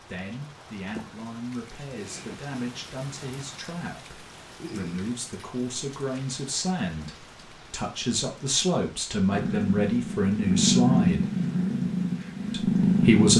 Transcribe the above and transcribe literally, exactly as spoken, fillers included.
Then the antlion repairs the damage done to his trap, removes the coarser grains of sand, touches up the slopes to make them ready for a new slide. He was